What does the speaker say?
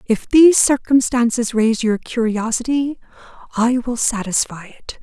If these circumstances raise your curiosity, I will satisfy it.